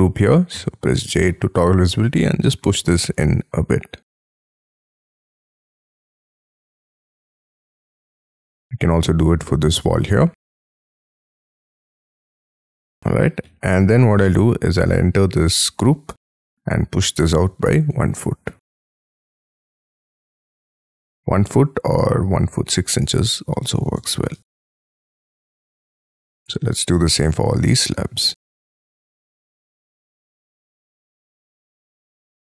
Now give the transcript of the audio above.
loop here. So press J to toggle visibility and just push this in a bit. You can also do it for this wall here. Alright, and then what I'll do is I'll enter this group and push this out by 1 foot. 1 foot or 1 foot 6 inches also works well. So let's do the same for all these slabs.